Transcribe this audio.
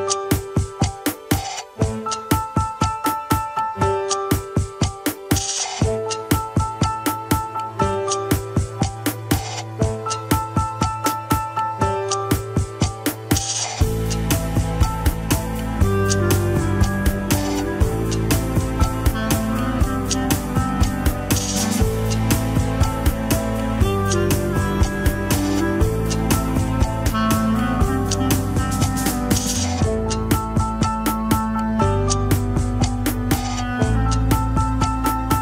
(no speech)